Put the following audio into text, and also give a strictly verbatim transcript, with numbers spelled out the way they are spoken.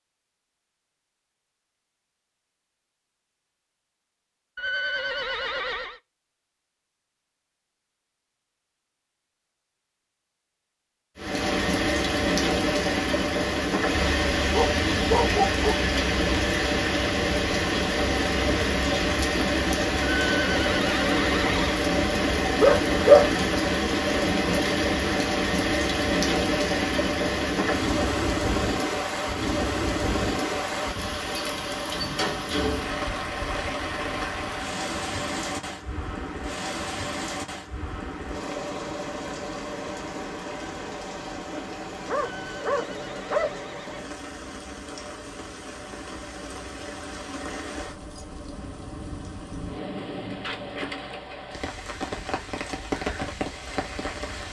(no speech)